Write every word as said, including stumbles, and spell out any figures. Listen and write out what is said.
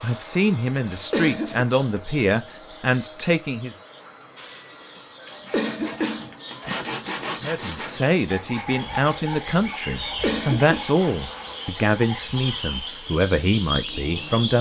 have seen him in the streets and on the pier, and taking his... Peasants say that he'd been out in the country, and that's all. Gavin Smeaton, whoever he might be, from